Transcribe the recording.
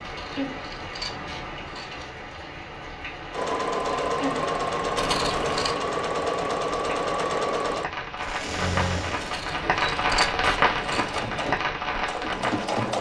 (no speech)